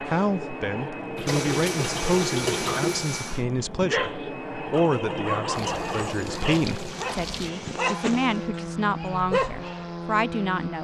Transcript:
How, then, can we be right in supposing that the absence of pain is pleasure, or that the absence of pleasure is pain? Said he, "Is the man who does not belong here, for I do not know